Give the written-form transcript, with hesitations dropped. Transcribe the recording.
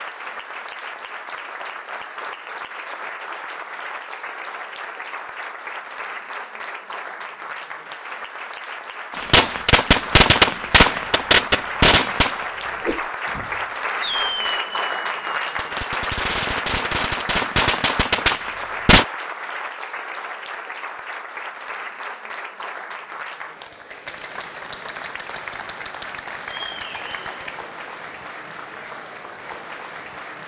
(no speech)